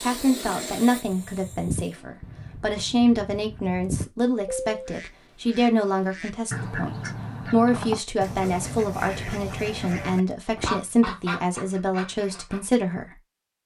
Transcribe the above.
Catherine felt that nothing could have been safer, but ashamed of an ignorance little expected, she dared no longer contest the point, nor refuse to have been as full of arch penetration and affectionate sympathy as Isabella chose to consider her.